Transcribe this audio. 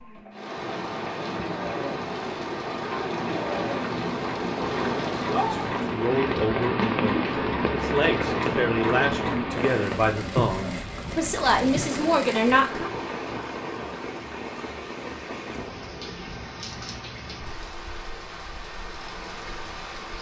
It rolled over and over. Its legs were barely latched together by the thong. Priscilla and Mrs. Morgan are not coming.